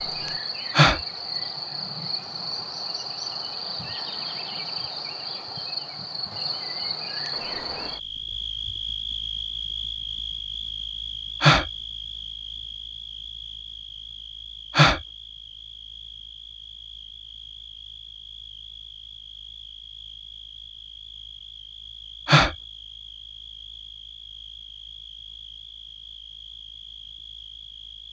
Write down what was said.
(no speech)